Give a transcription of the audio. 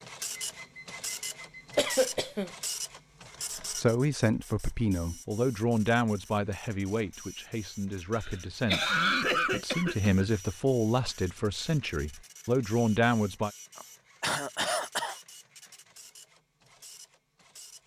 So he sent for Peppino. Although drawn downwards by the heavy weight which hastened his rapid descent, it seemed to him as if the fall lasted for a century. Although drawn downwards by...